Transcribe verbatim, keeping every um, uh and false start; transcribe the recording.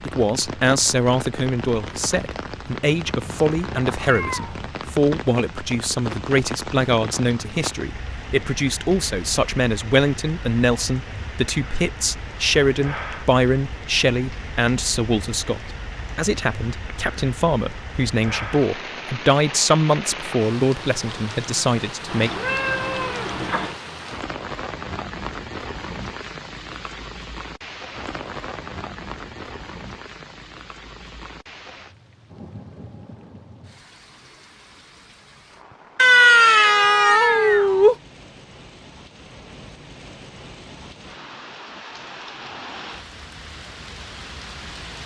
It was, as Sir Arthur Conan Doyle has said, an age of folly and of heroism, for while it produced some of the greatest blackguards known to history, it produced also such men as Wellington and Nelson, the two Pitts, Sheridan, Byron, Shelley, and Sir Walter Scott. As it happened, Captain Farmer, whose name she bore, had died some months before Lord Blessington had decided to make it.